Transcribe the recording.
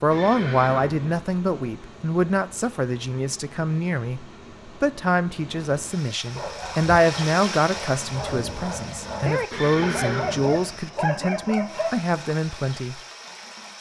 For a long while I did nothing but weep, and would not suffer the genius to come near me. But time teaches us submission, and I have now got accustomed to his presence, and if clothes and jewels could content me, I have them in plenty.